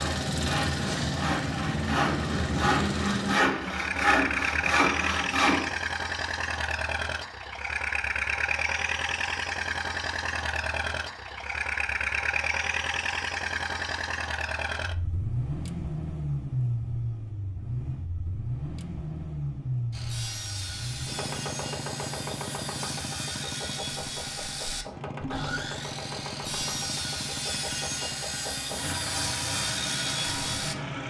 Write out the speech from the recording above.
(no speech)